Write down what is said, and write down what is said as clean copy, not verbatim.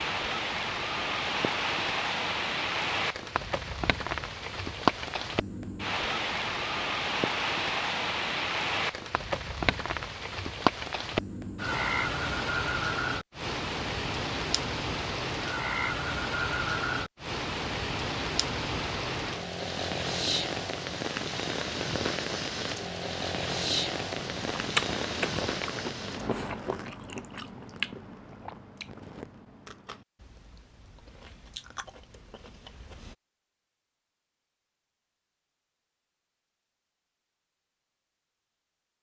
(no speech)